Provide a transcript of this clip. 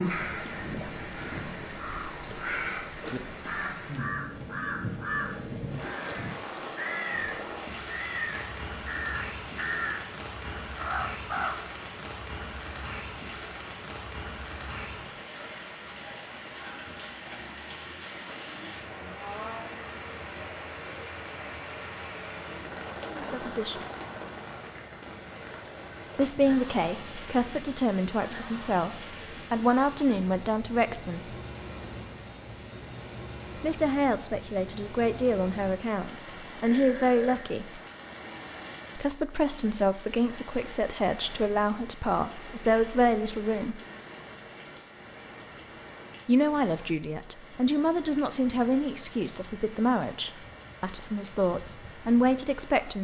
Supposition. This being the case, Cuthbert determined to act for himself, and one afternoon went down to Rexton. Mr. Hale speculated a great deal on her account, and he is very lucky. Cuthbert pressed himself against the quickset hedge to allow her to pass, as there was very little room. "You know I love Juliet, and your mother does not seem to have any excuse to forbid the marriage," uttered from his thoughts, and waited expectant